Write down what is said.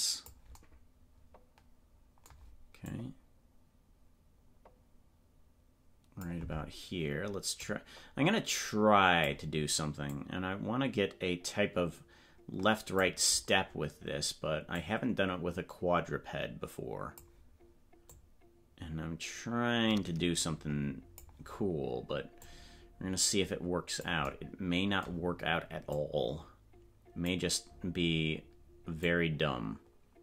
Okay. Right about here. Let's try. I'm going to try to do something, and I want to get a type of left-right step with this, but I haven't done it with a quadruped before. And I'm trying to do something cool, but we're going to see if it works out. It may not work out at all. It may just be very dumb.